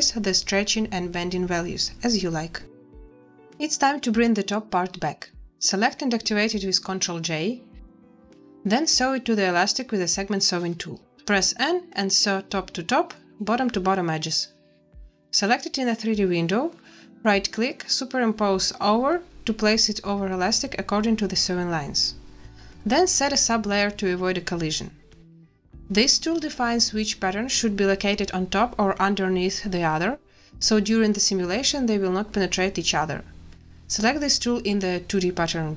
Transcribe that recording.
the stretching and bending values, as you like. It's time to bring the top part back. Select and activate it with Ctrl-J, then sew it to the elastic with the segment sewing tool. Press N and sew top to top, bottom to bottom edges. Select it in a 3D window, right-click, superimpose over to place it over elastic according to the sewing lines. Then set a sub-layer to avoid a collision. This tool defines which pattern should be located on top or underneath the other, so during the simulation they will not penetrate each other. Select this tool in the 2D pattern